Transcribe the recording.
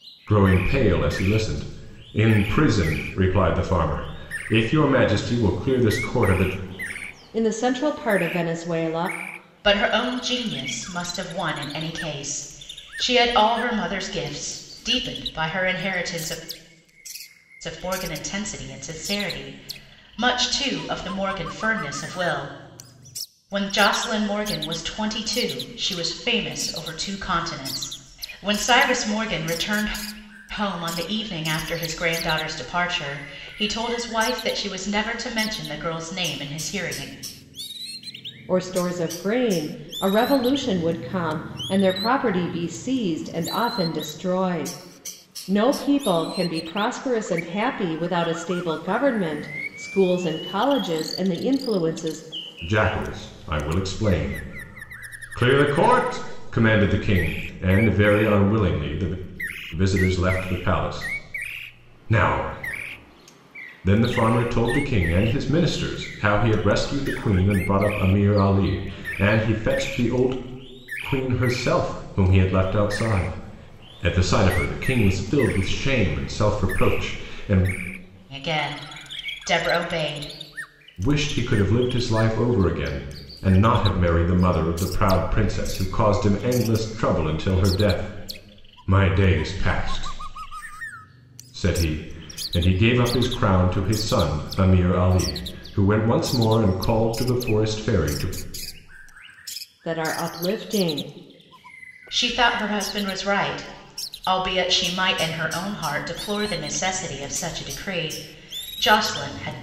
growing pale as he listened. "In prison," replied the farmer. "If your majesty will clear this court of it—" "In the central part of Venezuela." But her own genius must have won in any case. She had all her mother's gifts, deepened by her inheritance of Morgan intensity and sincerity, much too of the Morgan firmness of will. When Jocelyn Morgan was 22, she was famous over 2 continents. When Cyrus Morgan returned home on the evening after his granddaughter's departure, he told his wife that she was never to mention the girl's name in his hearing. Or stores of grain, a revolution would come, and their property be seized and often destroyed. No people can be prosperous and happy without a stable government, schools and colleges, and the influences. Jackals, I will explain. "Clear the court," commanded the king, and very unwillingly the visitors left the palace. Now, then the farmer told the king and his ministers how he had rescued the queen and brought up Amir Ali, and he fetched the old queen herself, whom he had left outside. At the sight of her, the king was filled with shame and self-reproach, and again, Deborah obeyed. Wished he could have lived his life over again, and not have married the mother of the proud princess who caused him endless trouble until her death. "My day is past," said he, and he gave up his crown to his son, Amir Ali, who went once more and called to the forest fairy that are uplifting. She thought her husband was right, albeit she might in her own heart deplore the necessity of such a decree. Jocelyn had